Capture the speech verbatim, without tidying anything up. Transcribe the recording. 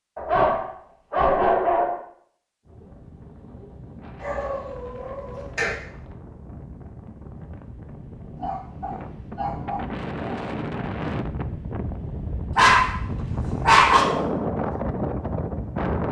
(no speech)